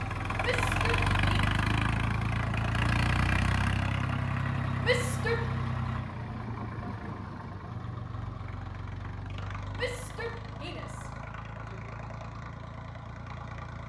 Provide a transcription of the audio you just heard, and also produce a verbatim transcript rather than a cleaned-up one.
Mister Mister Penis.